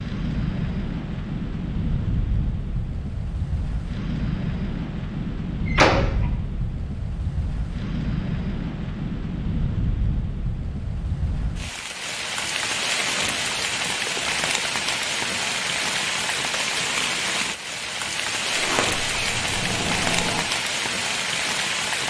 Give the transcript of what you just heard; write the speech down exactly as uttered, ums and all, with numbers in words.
(no speech)